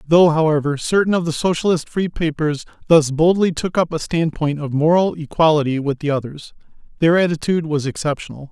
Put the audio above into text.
Though, however, certain of the socialist free papers thus boldly took up a standpoint of moral equality with the others. Their attitude was exceptional.